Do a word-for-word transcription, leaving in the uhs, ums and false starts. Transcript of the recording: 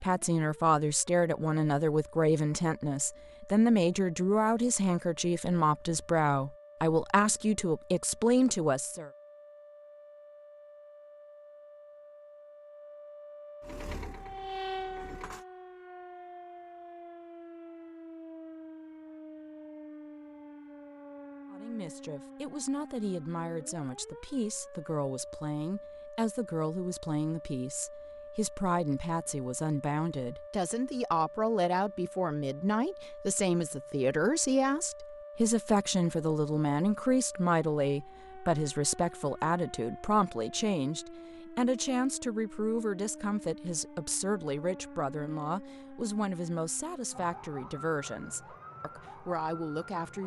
Patsy and her father stared at one another with grave intentness. Then the Major drew out his handkerchief and mopped his brow. "I will ask you to explain to us, sir." Mischief. It was not that he admired so much the piece the girl was playing as the girl who was playing the piece. His pride in Patsy was unbounded. "Doesn't the opera let out before midnight, the same as the theaters?" he asked. His affection for the little man increased mightily, but his respectful attitude promptly changed, and a chance to reprove or discomfit his absurdly rich brother-in-law was one of his most satisfactory diversions. "Where I will look after